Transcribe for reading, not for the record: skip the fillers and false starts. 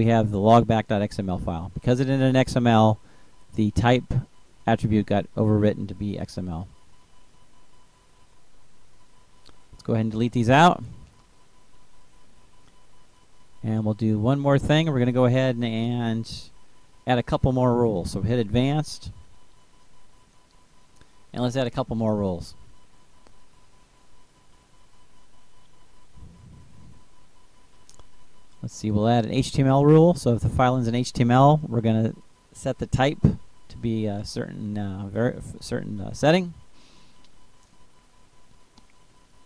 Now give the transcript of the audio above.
we have the logback.xml file. Because it ended in XML, the type attribute got overwritten to be XML. Let's go ahead and delete these out. And we'll do one more thing. We're going to go ahead and add a couple more rules. So hit Advanced. And let's add a couple more rules. Let's see, we'll add an HTML rule. So if the file is in HTML, we're going to set the type to be a certain setting.